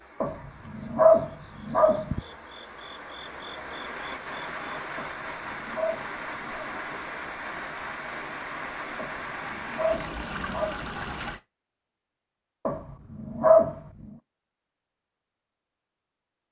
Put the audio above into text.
(no speech)